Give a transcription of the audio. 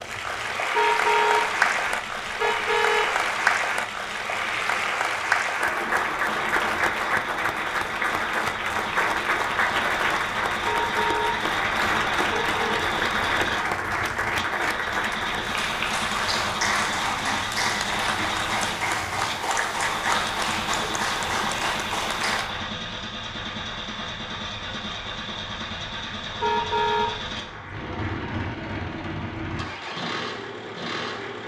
(no speech)